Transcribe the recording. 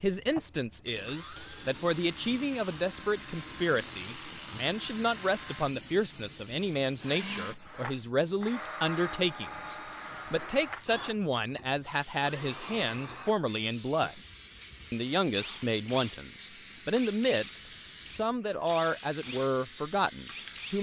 His instance is, that for the achieving of a desperate conspiracy, man should not rest upon the fierceness of any man's nature, or his resolute undertakings, but take such an one as hath had his hands formerly in blood. In the youngest made wantons, but in the midst some that are, as it were, forgotten, who